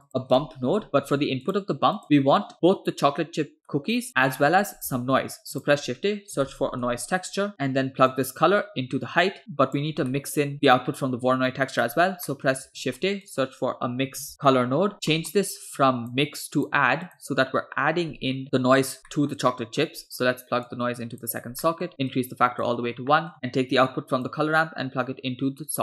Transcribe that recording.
a bump node, but for the input of the bump, we want both the chocolate chip cookies as well as some noise. So press Shift A, search for a noise texture, and then plug this color into the height, but we need to mix in the output from the Voronoi texture as well. So press Shift A, search for a mix color node, change this from mix to add so that we're adding in the noise to the chocolate chips. So let's plug the noise into the second socket, increase the factor all the way to 1, and take the output from the color ramp and plug it into the socket.